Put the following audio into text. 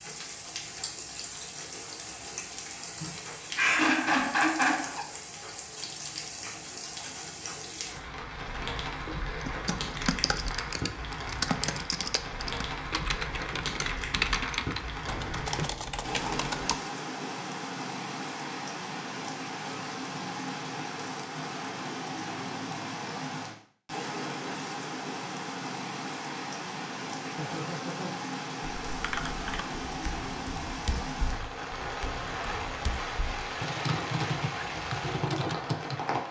(no speech)